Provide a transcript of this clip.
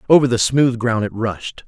Over the smooth ground it rushed,